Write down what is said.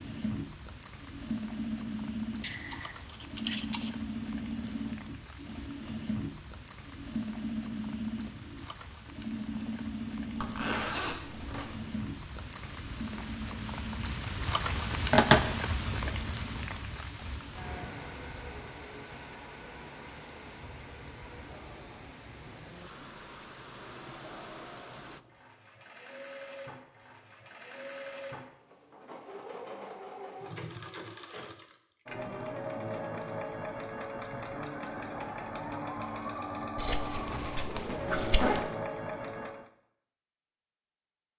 (no speech)